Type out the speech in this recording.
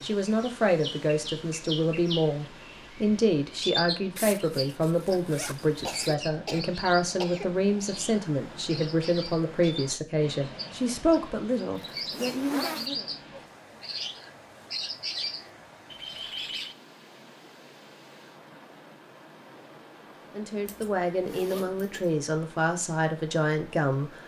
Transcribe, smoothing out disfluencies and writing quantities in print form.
She was not afraid of the ghost of Mr. Willoughby Moore. Indeed, she argued favourably from the baldness of Bridget's letter in comparison with the reams of sentiment she had written upon the previous occasion. She spoke but little, yet knew not little. And turned the waggon in among the trees on the far side of a giant gum,